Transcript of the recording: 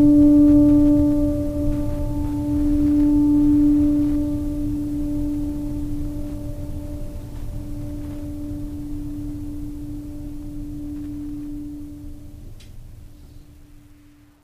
(no speech)